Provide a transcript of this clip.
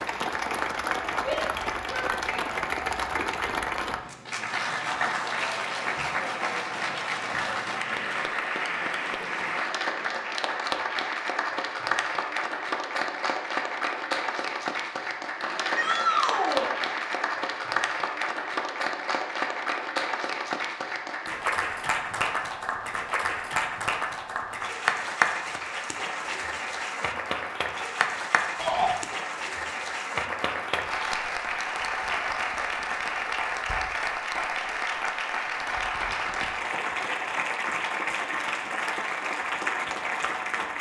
(no speech)